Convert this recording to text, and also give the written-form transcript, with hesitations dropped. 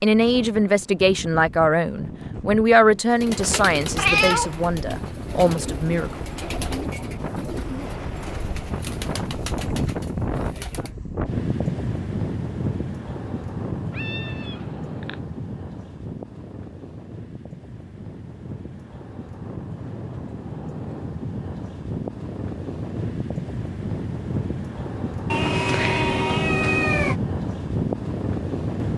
In an age of investigation like our own, when we are returning to science as the base of wonder, almost of miracle.